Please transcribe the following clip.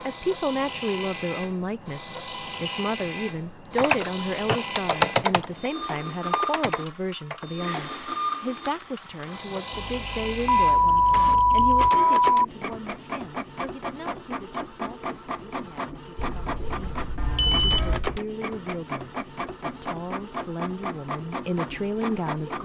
As people naturally love their own likeness, this mother even doted on her eldest daughter and at the same time had a horrible aversion for the youngest. His back was turned towards the big bay window at one side, and he was busy trying to warm his hands, so he did not see the two small faces looking at him through the frosted panes. But she still clearly revealed him, a tall, slender woman in a trailing gown of